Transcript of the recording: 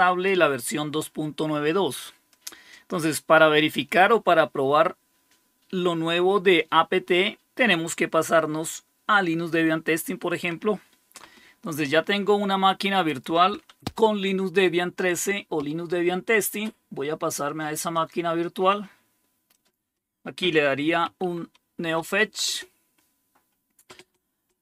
la versión 2.92. Entonces, para verificar o para probar lo nuevo de apt, tenemos que pasarnos a Linux Debian Testing, por ejemplo. Entonces ya tengo una máquina virtual con Linux Debian 13 o Linux Debian Testing. Voy a pasarme a esa máquina virtual. Aquí le daría un neofetch.